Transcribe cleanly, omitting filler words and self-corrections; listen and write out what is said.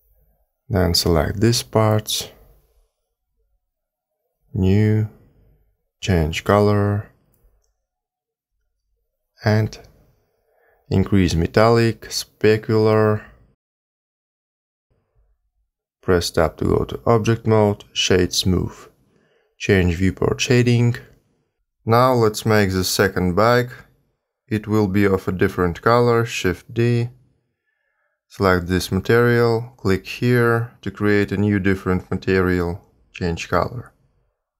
Then select this part, new, change color, and increase metallic, specular. Press tab to go to object mode, shade smooth. Change viewport shading. Now let's make the second bag. It will be of a different color, Shift D. Select this material, click here to create a new different material, change color.